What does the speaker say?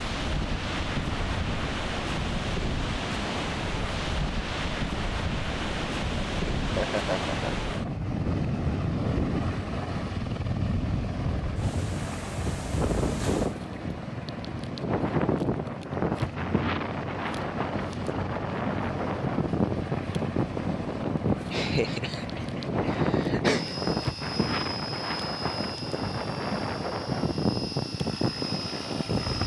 (no speech)